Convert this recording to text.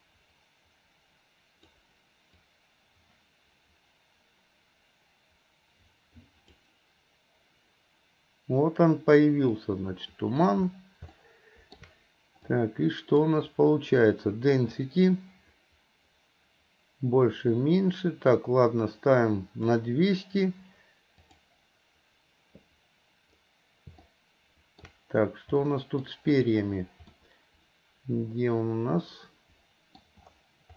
Вот он появился, значит, туман. Так, и что у нас получается? Density. Больше, меньше. Так, ладно, ставим на 200. Так, что у нас тут с перьями? Где он у нас?